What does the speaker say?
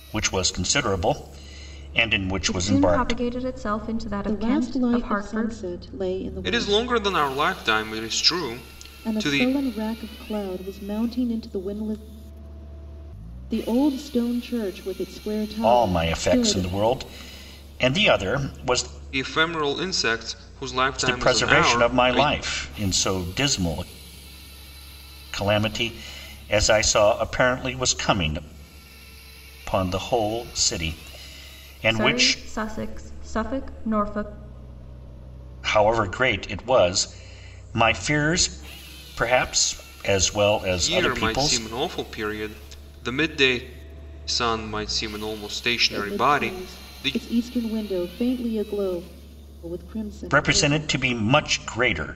which was considerable, and in which was embarked. It soon propagated itself into that of Kent, of Hartford. It is longer than our lifetime, it is true. And a sullen rack of cloud was mounting into the windless. The old stone church with its square tower. All my effects in the world, and the other was the ephemeral insect whose lifetime the preservation of my life in so dismal calamity as I saw apparently was coming upon the whole city, and Surrey, which, Sussex, Suffolk, Norfolk, however great it was, my fears, perhaps, as well as other people's, might seem an awful period. The midday sun might seem an almost stationary body. Its eastern window faintly aglow with crimson represented to be much greater